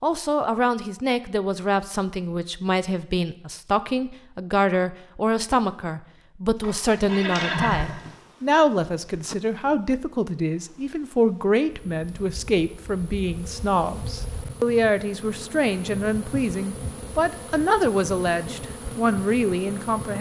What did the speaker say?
Also, around his neck there was wrapped something which might have been a stocking, a garter, or a stomacher, but was certainly not a tie. Now let us consider how difficult it is even for great men to escape from being snobs. Peculiarities were strange and unpleasing, but another was alleged, one really incomprehensible.